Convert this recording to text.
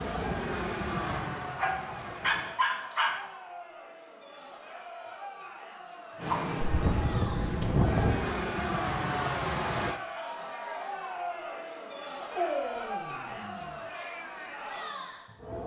(no speech)